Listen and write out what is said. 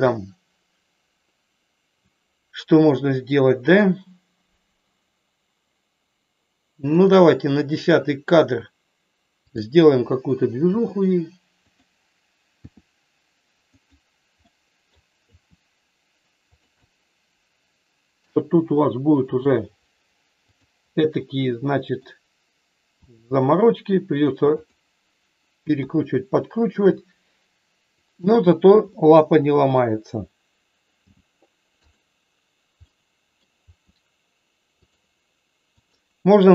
Там. Что можно сделать, да? Ну, давайте на 10-й кадр сделаем какую-то движуху ей. Вот тут у вас будут уже такие, значит, заморочки. Придется перекручивать, подкручивать. Но зато лапа не ломается. Можно